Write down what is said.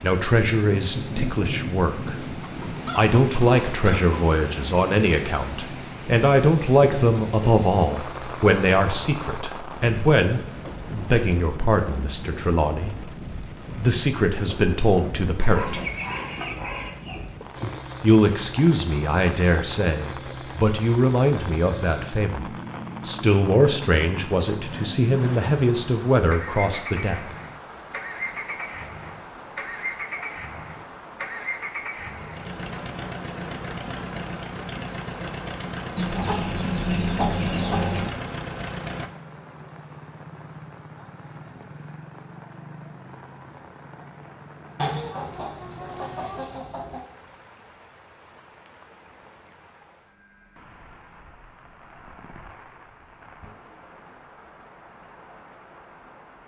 Now treasure is ticklish work. I don't like treasure voyages on any account, and I don't like them above all when they are secret, and when, begging your pardon, Mr. Trelawney, the secret has been told to the parrot. You'll excuse me, I dare say, but you remind me of that fable. Still more strange was it to see him in the heaviest of weather cross the deck.